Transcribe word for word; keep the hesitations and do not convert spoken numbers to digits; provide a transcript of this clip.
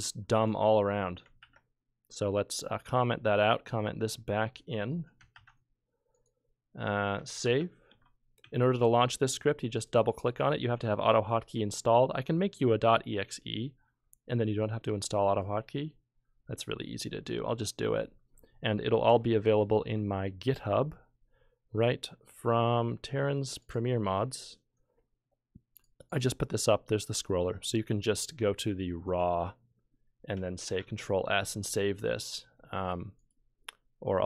just dumb all around. So let's uh, comment that out, comment this back in, uh, save. In order to launch this script, you just double click on it. You have to have AutoHotkey installed. I can make you a .exe, and then you don't have to install AutoHotkey. That's really easy to do. I'll just do it. And it'll all be available in my GitHub, right from Terran's Premiere Mods. I just put this up. There's the scroller. So you can just go to the raw and then say Control S and save this. Um, or